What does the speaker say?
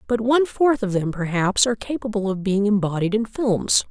but 1/4 of them perhaps are capable of being embodied in films.